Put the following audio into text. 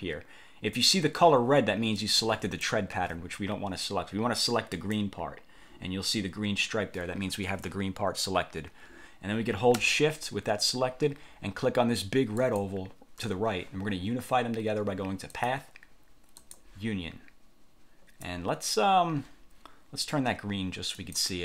here. If you see the color red, that means you selected the tread pattern, which we don't want to select. We want to select the green part, and you'll see the green stripe there. That means we have the green part selected. And then we can hold Shift with that selected and click on this big red oval to the right. And we're going to unify them together by going to Path, Union. And let's turn that green just so we can see it.